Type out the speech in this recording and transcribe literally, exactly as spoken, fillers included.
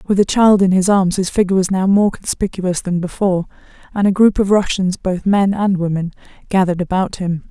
With a child in his arms, his figure was now more conspicuous than before, and a group of Russians, both men and women, gathered about him.